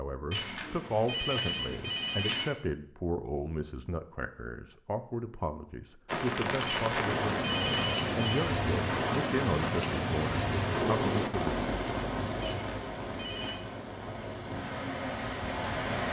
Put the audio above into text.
however, took all pleasantly and accepted poor old Mrs. Nutcracker's awkward apologies with the best possible grace, and Yarnsworth looked in on Christmas morning with confidence.